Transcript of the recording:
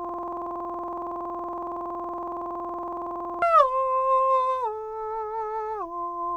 (no speech)